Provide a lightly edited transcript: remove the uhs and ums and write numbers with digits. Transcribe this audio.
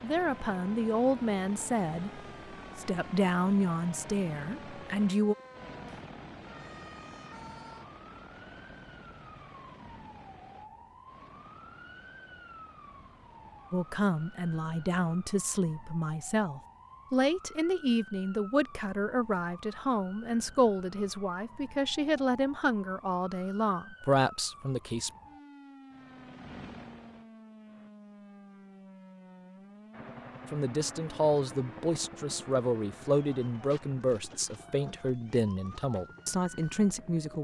Thereupon the old man said, "Step down yon stair, and you will..." will come and lie down to sleep myself." Late in the evening the woodcutter arrived at home and scolded his wife because she had let him hunger all day long. Perhaps from the case from the distant halls the boisterous revelry floated in broken bursts of faint-heard din and tumult. Besides intrinsic musical